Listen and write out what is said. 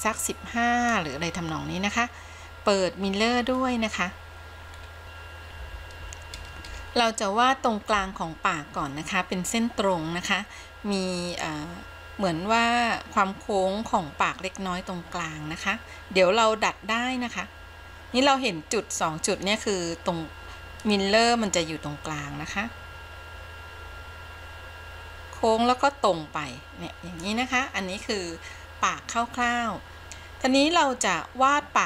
สัก15หรืออะไรทำนองนี้นะคะเปิดมิลเลอร์ด้วยนะคะเราจะวาดตรงกลางของปากก่อนนะคะเป็นเส้นตรงนะคะมีเหมือนว่าความโค้งของปากเล็กน้อยตรงกลางนะคะเดี๋ยวเราดัดได้นะคะนี่เราเห็นจุด2จุดเนี่ยคือตรงมิลเลอร์มันจะอยู่ตรงกลางนะคะโค้งแล้วก็ตรงไปเนี่ยอย่างนี้นะคะอันนี้คือปากคร่าวๆทีนี้เราจะวาดป